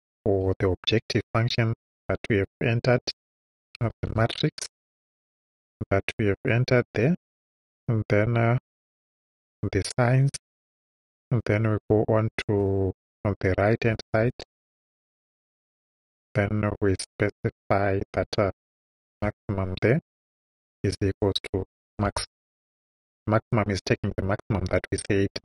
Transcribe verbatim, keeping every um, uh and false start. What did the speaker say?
for the objective function that we have entered of the matrix that we have entered there, and then uh, the signs, and then we go on to on the right hand side. Then we specify that uh, maximum there is equals to max. Maximum is taking the maximum that we said